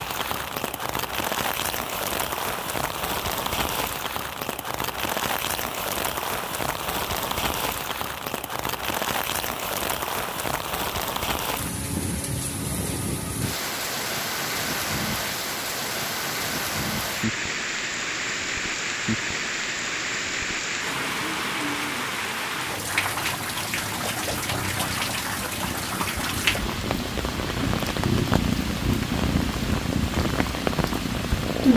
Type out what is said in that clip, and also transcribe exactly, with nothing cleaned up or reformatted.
(no speech)